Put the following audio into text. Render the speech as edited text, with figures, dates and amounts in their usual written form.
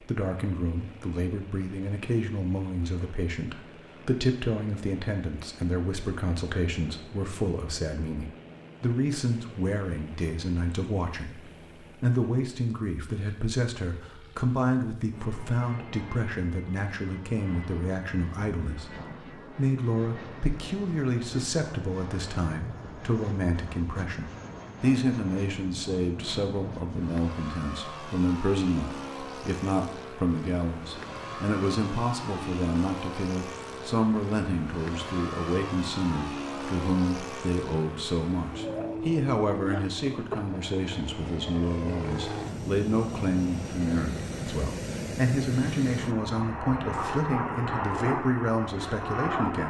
The darkened room, the labored breathing and occasional moanings of the patient, the tiptoeing of the attendants and their whispered consultations were full of sad meaning. The recent wearing days and nights of watching, and the wasting grief that had possessed her, combined with the profound depression that naturally came with the reaction of idleness, made Laura peculiarly susceptible at this time to romantic impression. These intimations saved several of the malcontents from imprisonment, if not from the gallows, and it was impossible for them not to feel some relenting towards the awakened sinner to whom they owed so much. He, however, in his secret conversations with his new allies, laid no claim to merit as well, and his imagination was on the point of flitting into the vapory realms of speculation again,